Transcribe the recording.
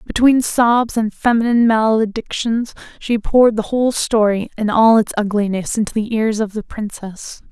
Between sobs and feminine maledictions, she poured the whole story in all its ugliness into the ears of the princess.